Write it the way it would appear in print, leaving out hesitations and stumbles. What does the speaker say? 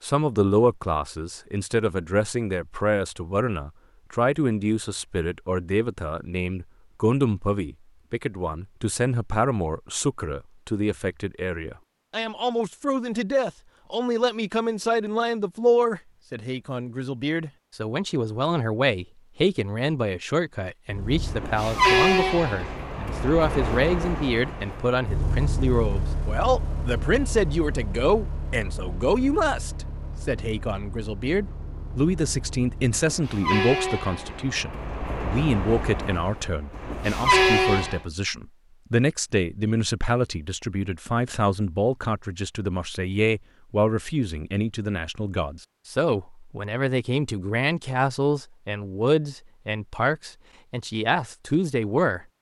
Some of the lower classes, instead of addressing their prayers to Varuna, try to induce a spirit or devata named Gondumpavi, picket one, to send her paramour Sukra to the affected area. "I am almost frozen to death. Only let me come inside and lie on the floor," said Hakon Grizzlebeard. So when she was well on her way, Hakon ran by a shortcut and reached the palace long before her, and threw off his rags and beard and put on his princely robes. "Well, the prince said you were to go, and so go you must," said Hakon Grizzlebeard. Louis XVI incessantly invokes the Constitution. We invoke it in our turn and ask you for his deposition. The next day, the municipality distributed 5,000 ball cartridges to the Marseillais while refusing any to the National Guards. So, whenever they came to grand castles and woods and parks, and she asked whose they were,